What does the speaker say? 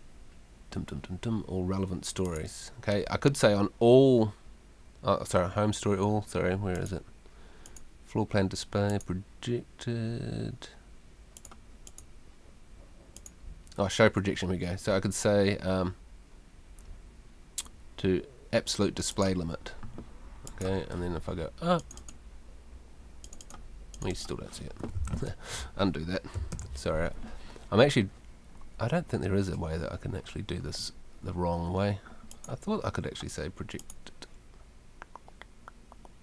All relevant stories. Okay, I could say on all. Oh, sorry, home story all. Sorry, where is it? Floor plan display projected. Oh, show projection. We go. So I could say to absolute display limit. Okay, and then if I go up, we still don't see it. Undo that. Sorry, I don't think there is a way that I can actually do this the wrong way. I thought I could actually say projected.